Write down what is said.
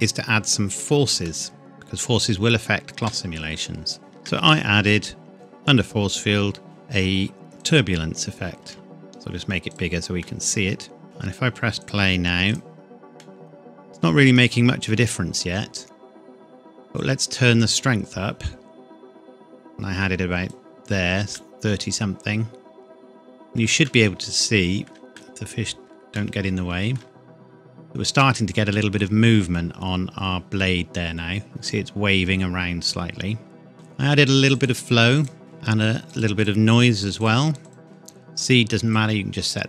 is to add some forces, because forces will affect class simulations. So I added, under force field, a turbulence effect. So I'll just make it bigger so we can see it. And if I press play now, it's not really making much of a difference yet. But let's turn the strength up. And I had it about there, 30 something. You should be able to see if the fish don't get in the way. We're starting to get a little bit of movement on our blade there now. You can see it's waving around slightly. I added a little bit of flow and a little bit of noise as well. Speed doesn't matter, you can just set